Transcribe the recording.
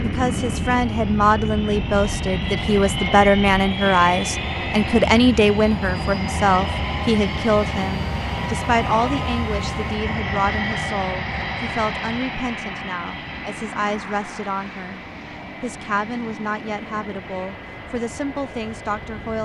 because his friend had maudlinly boasted that he was the better man in her eyes and could any day win her for himself, he had killed him. Despite all the anguish the deed had wrought in his soul, he felt unrepentant now as his eyes rested on her. His cabin was not yet habitable, for the simple things Dr. Hoyle